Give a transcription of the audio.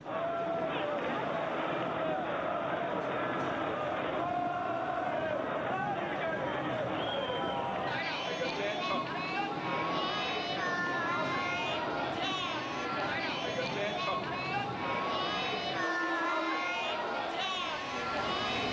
(no speech)